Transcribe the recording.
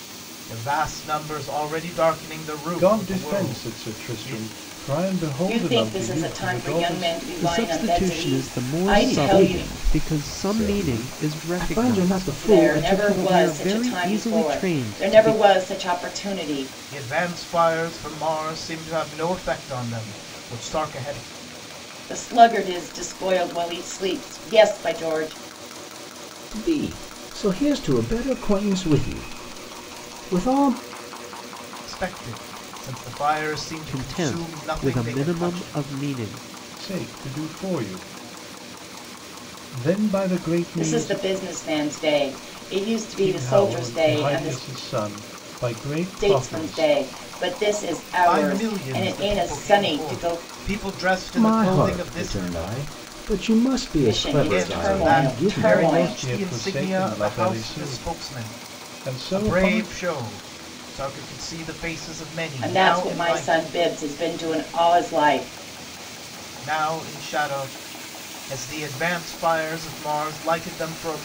The vast numbers already darkening the roof God defend, said Sir Tristram. Try and behold. You think this is a time for young men to be lying on beds of ease? The substitution is the more subtle because some meaning is recognized. I find you're not the fool. There never was such a time before. There never was such opportunity. The advance fires from Mars seem to have no effect on them. With Stark ahead. The sluggard is despoiled while he sleeps. Yes, by George. B. So here's to a better acquaintance with you. With all expected, since the fires seem to consume nothing with a minimum of meaning. Sake to do for you. Then by the great This is the businessman's day. It used to be the soldier's day and the son, by great statesman's day. But this is ours, and it ain't as sunny to go. People dressed in the clothing of this I. But you must be as clever as I am. Give the insignia of the house of his spokesman. And so a brave show. Sarkar could see the faces of many. And that's what my son Bibbs has been doing all his life. Now in shadow, as the advance fires of Mars lighted them for a